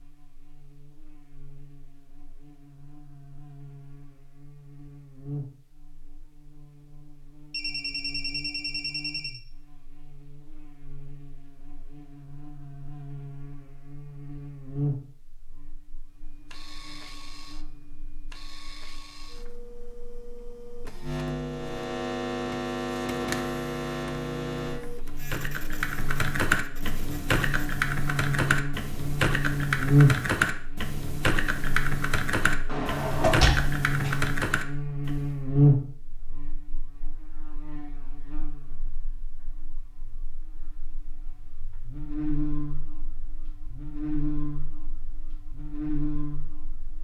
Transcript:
(no speech)